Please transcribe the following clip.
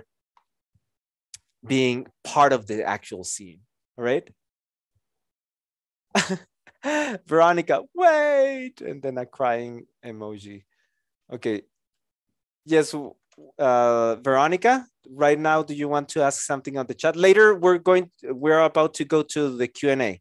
being part of the actual scene. All right. Veronica, wait, and then a crying emoji. Okay. Yes, Veronica, right now, do you want to ask something on the chat? Later, we're about to go to the Q&A.